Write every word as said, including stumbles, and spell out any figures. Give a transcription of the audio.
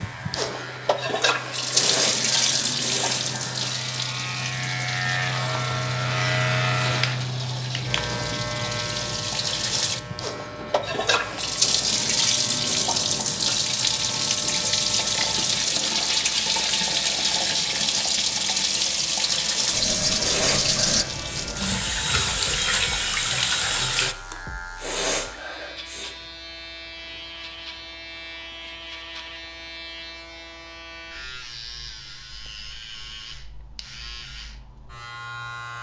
(no speech)